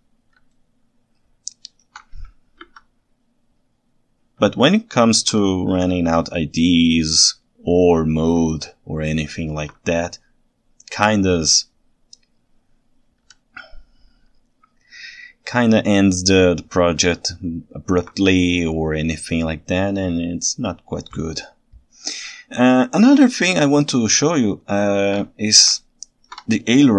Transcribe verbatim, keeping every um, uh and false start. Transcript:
But when it comes to running out I Ds or mode or anything like that, kinda kinda ends the, the project abruptly or anything like that, and it's not quite good. Uh, another thing I want to show you uh, is the aileron